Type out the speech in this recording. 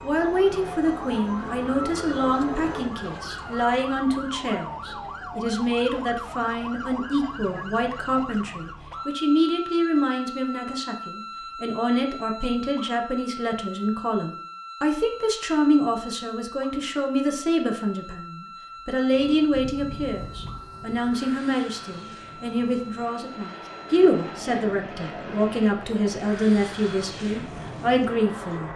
While waiting for the Queen, I notice a long packing case lying on 2 chairs. It is made of that fine, unequal white carpentry which immediately reminds me of Nagasaki, and on it are painted Japanese letters in column. I think this charming officer was going to show me the saber from Japan, but a lady-in-waiting appears, announcing Her Majesty, and he withdraws at once. "You," said the rector, walking up to his elder nephew briskly, "I grieve for you.